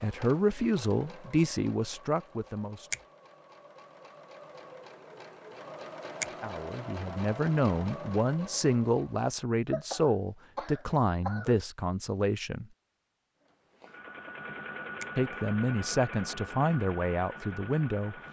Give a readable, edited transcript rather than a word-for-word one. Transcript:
At her refusal, Disi was struck with the most hour he had never known one single lacerated soul decline this consolation. Take them many seconds to find their way out through the window,